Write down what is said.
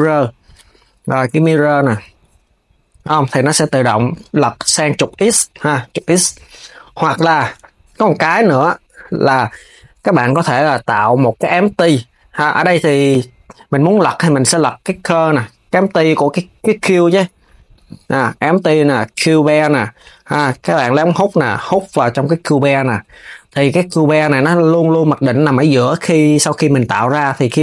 R. Rồi cái mirror nè, thì nó sẽ tự động lật sang trục X ha, trục X. Hoặc là có một cái nữa là các bạn có thể là tạo một cái empty ha. Ở đây thì mình muốn lật thì mình sẽ lật cái curve nè, cái empty của cái Q chứ. Empty nè, Q nè, các bạn lấy ống hút nè, hút vào trong cái Q nè, thì cái Q này nó luôn luôn mặc định nằm ở giữa sau khi mình tạo ra, thì khi